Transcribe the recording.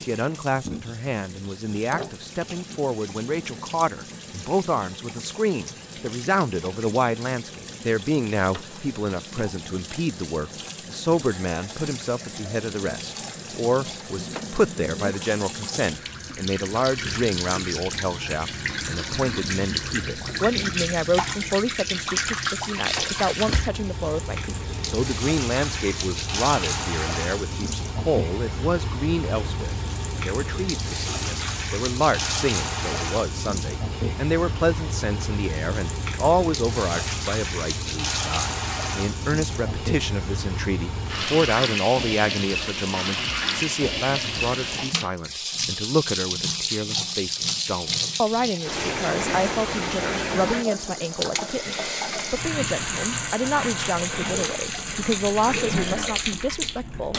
She had unclasped her hand and was in the act of stepping forward when Rachel caught her in both arms with a scream that resounded over the wide landscape. There being now people enough present to impede the work, the sobered man put himself at the head of the rest, or was put there by the general consent, and made a large ring round the old hell shaft and appointed men to keep it. One evening I rode from 42nd Street to 59th without once touching the floor with my feet. Though the green landscape was blotted here and there with heaps of coal, it was green elsewhere. There were trees to see, and there were larks singing, though it was Sunday, and there were pleasant scents in the air, and all was overarched by a bright blue sky. In earnest repetition of this entreaty, poured out in all the agony of such a moment, Sissy at last brought her to be silent, and to look at her with a tearless face of stone. While riding the streetcars, I felt him rubbing against my ankle like a kitten. But being a gentleman, I did not reach down and take it away, because the law says we must not be disrespectful